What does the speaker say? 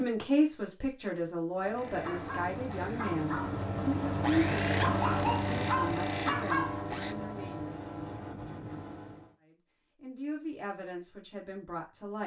Case was pictured as a loyal but misguided young man who easily in view of the evidence which had been brought to light.